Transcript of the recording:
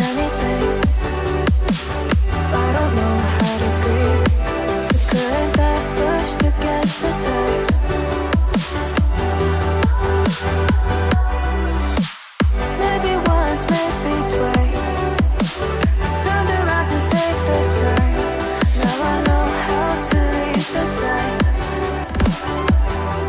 anything if I don't know how to breathe. The current that pushed against the tide. Maybe once, maybe twice, turned around to save the time. Now I know how to leave the side.